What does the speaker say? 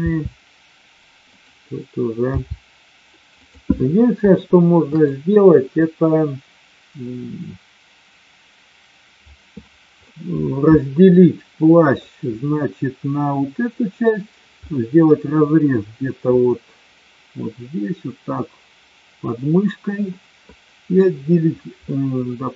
Тут уже. Единственное, что можно сделать, это разделить плащ, значит, на вот эту часть, сделать разрез где-то вот здесь, вот так, под мышкой, и отделить, допустим,